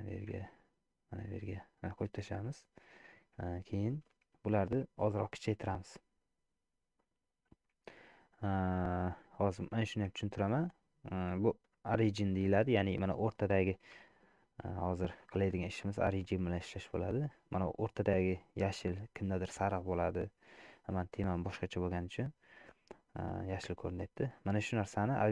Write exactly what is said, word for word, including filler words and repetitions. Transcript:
mana bu yerga, mana bu yerga qo'yib tashlaymiz. Keyin bularni ozroq kuchaytiramiz. Hozir men shuni ham tushuntiraman. Bu origin deyiladi, ya'ni mana o'rtadagi hozir qiladigan ishimiz origin bilan ishlash bo'ladi. Mana o'rtadagi yashil kimdadir sariq bo'ladi. Men temam boshqacha bo'lgani uchun yashil ko'rinyapti. Mana shu narsani